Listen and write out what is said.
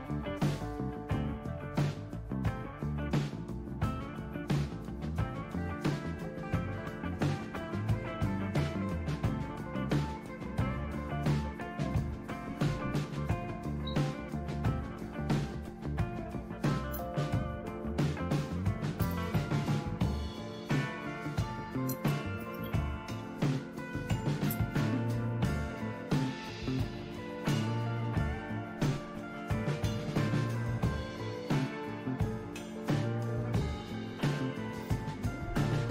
(no speech)